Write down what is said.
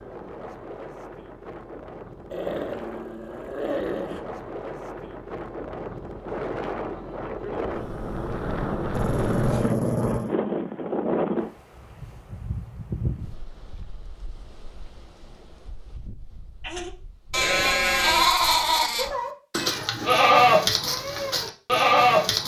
(no speech)